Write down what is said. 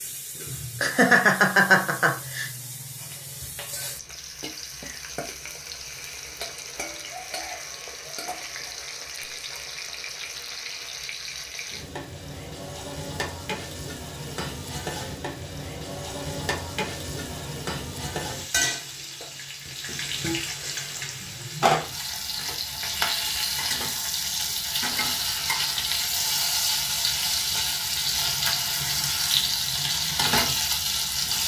(no speech)